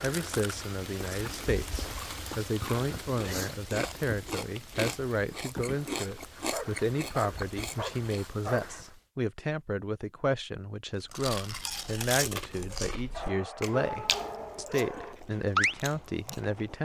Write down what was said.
Every citizen of the United States, as a joint owner of that territory, has the right to go into it with any property which he may possess. We have tampered with a question which has grown in magnitude by each year's delay. State, in every county, in every town,